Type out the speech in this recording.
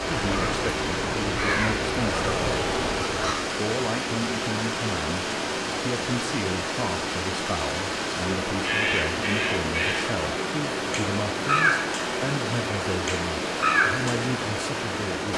He's not expecting to be able to make sense of it. For, like when economic man, he had concealed half of his fowl and a piece of bread in the corner of his cell, to the Marquise and Mademoiselle Vernon, whom I lived in such a great